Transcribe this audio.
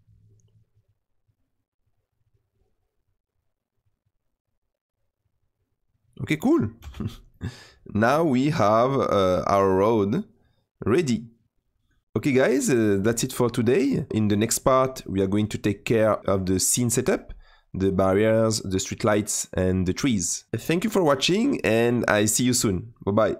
Okay, cool. Now we have our road ready. Okay guys, that's it for today. In the next part, we are going to take care of the scene setup, the barriers, the streetlights, and the trees. Thank you for watching, and I see you soon. Bye-bye.